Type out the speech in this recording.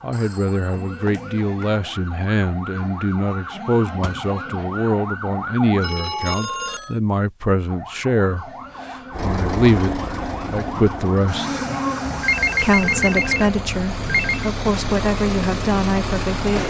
I had rather have a great deal less in hand, and do not expose myself to the world upon any other account than my present share. When I leave it, I quit the rest. Accounts and expenditure. Of course, whatever you have done, I perfectly